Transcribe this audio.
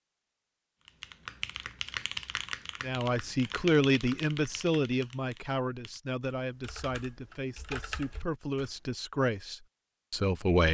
Now I see clearly the imbecility of my cowardice now that I have decided to face this superfluous disgrace. Self away.